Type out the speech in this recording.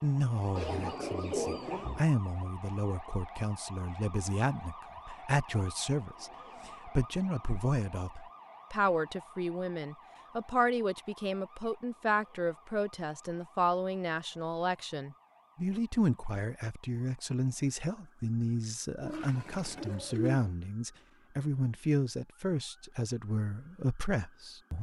No, Your Excellency. I am only the lower court counselor Lebeziatnikov, at your service. But General Pervoyedov... Power to Free Women, a party which became a potent factor of protest in the following national election. Merely to inquire after Your Excellency's health in these unaccustomed surroundings. Everyone feels at first, as it were, oppressed.